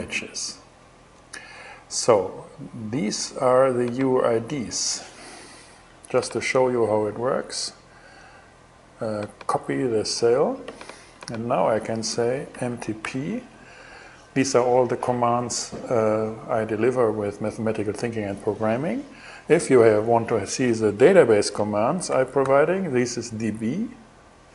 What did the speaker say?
images. So these are the UIDs. Just to show you how it works, copy the cell, and now I can say MTP. These are all the commands I deliver with mathematical thinking and programming. If you want to see the database commands I'm providing, this is DB.